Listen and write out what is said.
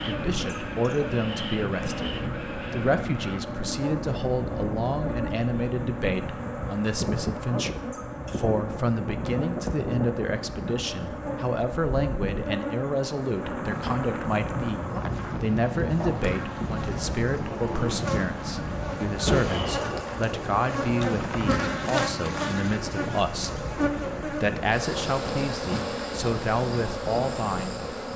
The bishop ordered them to be arrested. The refugees proceeded to hold a long and animated debate on this misadventure, for from the beginning to the end of their expedition, however languid and irresolute their conduct might be, they never in debate wanted spirit or perseverance. To the servants, let God be with thee also in the midst of us, that as it shall please thee, so thou with all thine